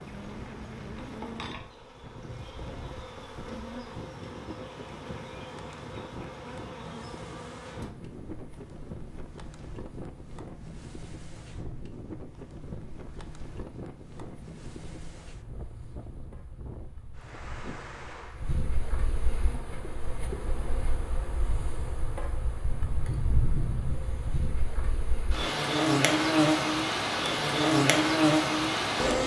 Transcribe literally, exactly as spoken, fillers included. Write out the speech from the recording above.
(no speech)